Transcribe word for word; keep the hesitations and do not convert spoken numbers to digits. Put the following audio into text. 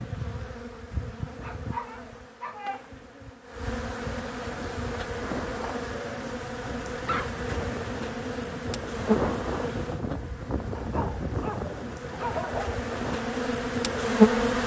(no speech)